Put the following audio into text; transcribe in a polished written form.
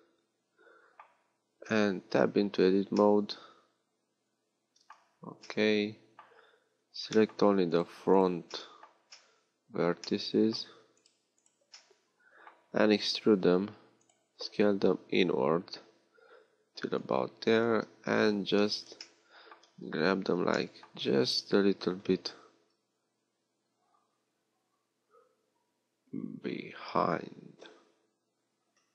and tap into edit mode. Okay, select only the front vertices and extrude them, scale them inward till about there, and just grab them like just a little bit behind.